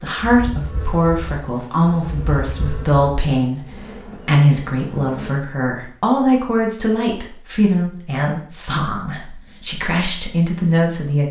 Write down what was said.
The heart of poor Freckles almost burst with dull pain and his great love for her. All thy chords to light, freedom, and song! She crashed into the notes of the